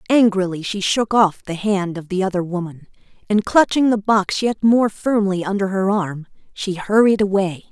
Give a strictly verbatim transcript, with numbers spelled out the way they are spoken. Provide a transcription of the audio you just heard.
Angrily she shook off the hand of the other woman, and clutching the box yet more firmly under her arm, she hurried away.